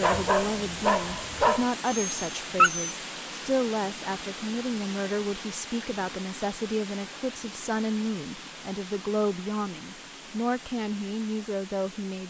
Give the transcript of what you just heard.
of a beloved being does not utter such phrases. Still less, after committing the murder, would he speak about the necessity of an eclipse of sun and moon, and of the globe yawning. Nor can he, Negro though he may